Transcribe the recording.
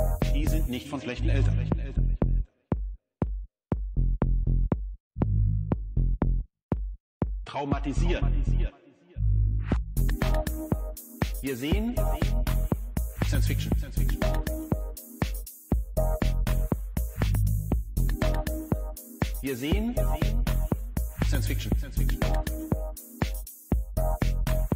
Die sind nicht von schlechten Eltern. Traumatisiert. Wir sehen Science Fiction. Wir sehen Science Fiction.